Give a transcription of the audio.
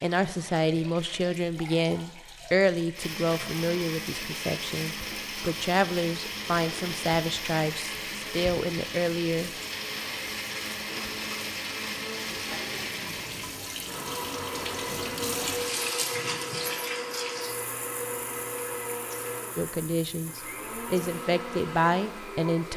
In our society, most children begin early to grow familiar with these perceptions, but travelers find some savage tribes still in the earlier conditions is infected by and